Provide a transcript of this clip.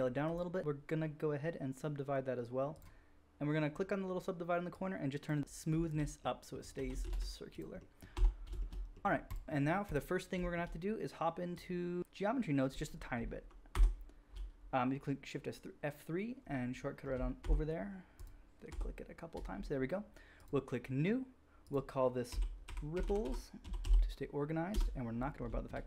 it down a little bit. We're gonna go ahead and subdivide that as well. And we're gonna click on the little subdivide in the corner and just turn the smoothness up so it stays circular. All right, and now for the first thing we're gonna have to do is hop into geometry nodes just a tiny bit. You click Shift F3 and shortcut right on over there. Click it a couple times, there we go. We'll click New, we'll call this Ripples to stay organized, and we're not gonna worry about the fact